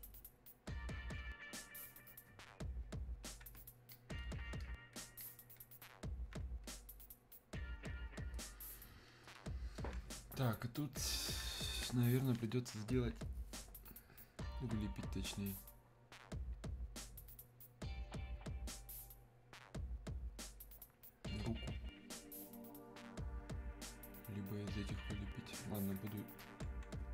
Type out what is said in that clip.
Так, и тут, наверное, придется сделать, вылепить точнее. Руку. Либо из этих вылепить. Ладно, буду